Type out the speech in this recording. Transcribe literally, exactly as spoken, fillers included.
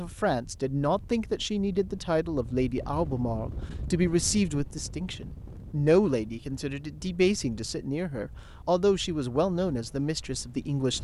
of France did not think that she needed the title of Lady Albemarle to be received with distinction. No lady considered it debasing to sit near her, although she was well known as the mistress of the English